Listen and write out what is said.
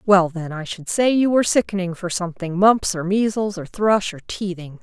Well then, I should say you were sickening for something, mumps or measles or thrush or teething.